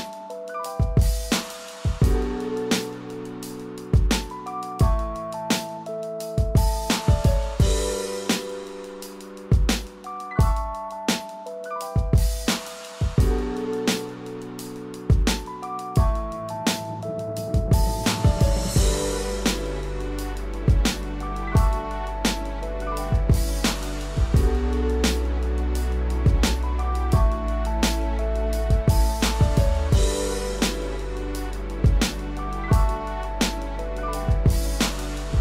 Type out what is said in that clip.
(no speech)